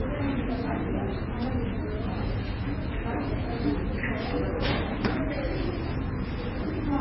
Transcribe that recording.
(no speech)